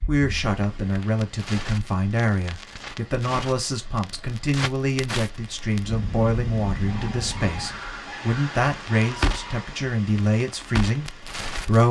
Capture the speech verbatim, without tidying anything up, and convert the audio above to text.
We're shut up in a relatively confined area, yet the Nautilus's pumps continually injected streams of boiling water into this space. Wouldn't that raise its temperature and delay its freezing? Bro